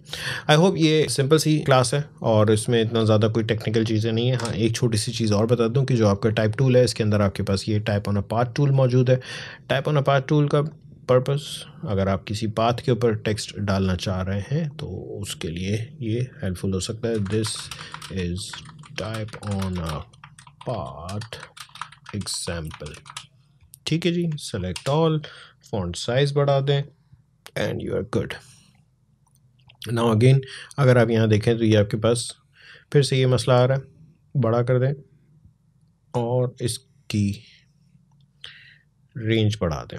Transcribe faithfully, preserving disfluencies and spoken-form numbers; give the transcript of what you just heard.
I hope ये simple सी class है और इसमें इतना ज़्यादा कोई टेक्निकल चीज़ें नहीं है। हाँ, एक छोटी सी चीज़ और बता दूं कि जो आपका टाइप टूल है इसके अंदर आपके पास ये type on a path tool मौजूद है। Type on a path tool का पर्पस, अगर आप किसी पाथ के ऊपर टेक्स्ट डालना चाह रहे हैं तो उसके लिए ये हेल्पफुल हो सकता है। This is type on a path example. ठीक है जी, सेलेक्ट ऑल, फॉन्ट साइज़ बढ़ा दें and you are good. Now again अगर आप यहाँ देखें तो ये आपके पास फिर से ये मसला आ रहा है, बड़ा कर दें और इसकी रेंज बढ़ा दें।